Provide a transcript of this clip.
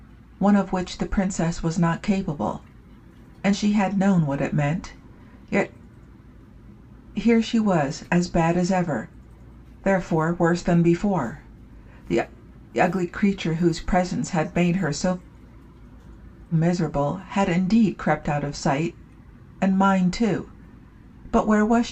one of which the princess was not capable, and she had known what it meant. Yet here she was, as bad as ever, therefore worse than before. The ugly creature whose presence had made her so miserable had indeed crept out of sight, and mine too. But where was